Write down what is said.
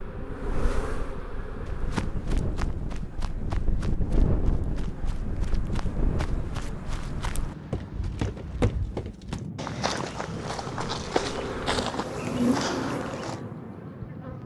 (no speech)